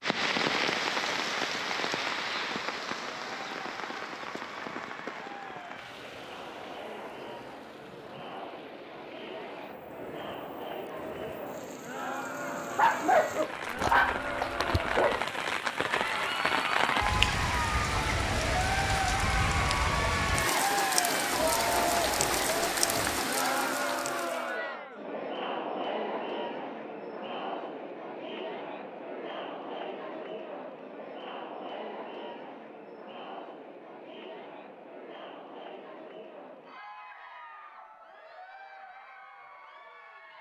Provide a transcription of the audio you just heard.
(no speech)